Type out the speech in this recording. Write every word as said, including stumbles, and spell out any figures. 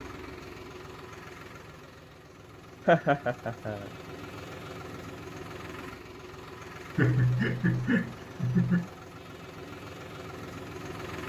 (no speech)